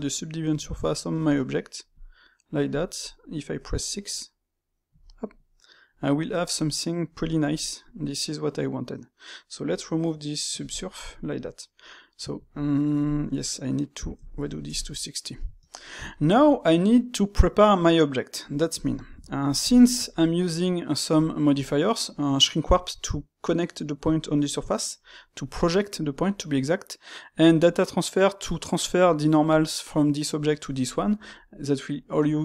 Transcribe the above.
the subdivision surface on my object, like that. If I press 6, up, I will have something pretty nice. This is what I wanted. So let's remove this subsurf like that. So yes, I need to redo this to 60. Now I need to prepare my object. That means since I'm using some modifiers, shrink warp to connect the point on the surface, to project the point to be exact, and data transfer to transfer the normals from this object to this one, that will